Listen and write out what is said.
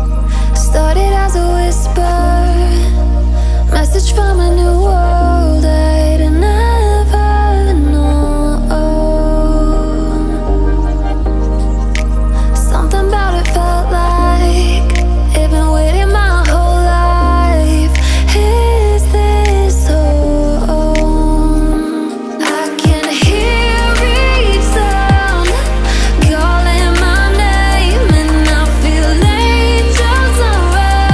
Started as a whisper, message from a new world I'd never known. Something about it felt like it'd been waiting my whole life. Is this home? I can hear each sound calling my name, and I feel angels around.